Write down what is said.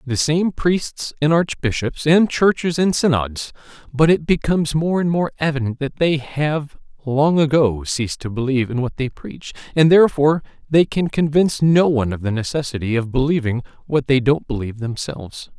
the same priests and archbishops and churches and synods, but it becomes more and more evident that they have long ago ceased to believe in what they preach, and therefore they can convince no one of the necessity of believing what they don't believe themselves.